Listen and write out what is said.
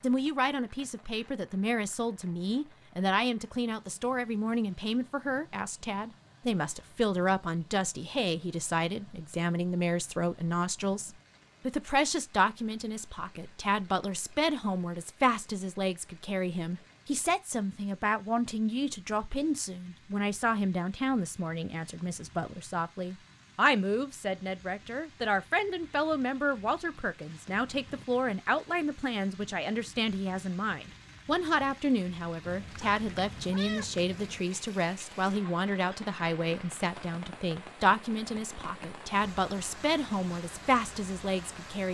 Then will you write on a piece of paper that the mare is sold to me, and that I am to clean out the store every morning in payment for her?" asked Tad. They must have filled her up on dusty hay, he decided, examining the mare's throat and nostrils. With the precious document in his pocket, Tad Butler sped homeward as fast as his legs could carry him. "He said something about wanting you to drop in soon." "When I saw him downtown this morning," answered Mrs. Butler softly. "I move," said Ned Rector, "that our friend and fellow member Walter Perkins now take the floor and outline the plans which I understand he has in mind." One hot afternoon, however, Tad had left Ginny in the shade of the trees to rest while he wandered out to the highway and sat down to think. Document in his pocket, Tad Butler sped homeward as fast as his legs could carry